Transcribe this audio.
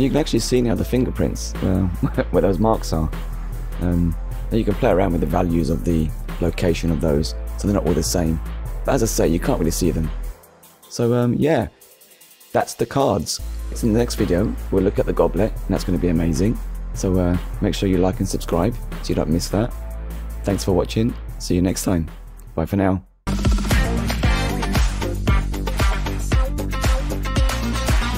You can actually see now the fingerprints, where those marks are. And you can play around with the values of the location of those, so they're not all the same. But as I say, you can't really see them. So yeah, that's the cards. So in the next video, we'll look at the goblet, and that's going to be amazing. So make sure you like and subscribe so you don't miss that. Thanks for watching. See you next time. Bye for now.